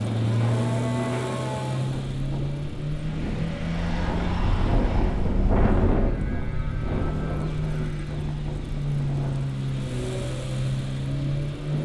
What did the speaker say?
(no speech)